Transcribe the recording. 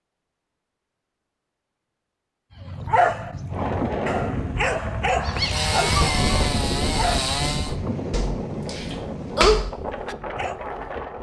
(no speech)